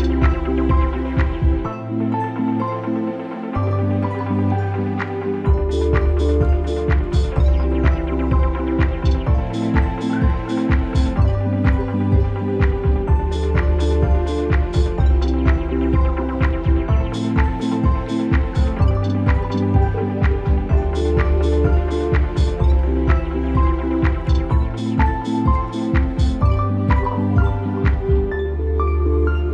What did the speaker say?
(no speech)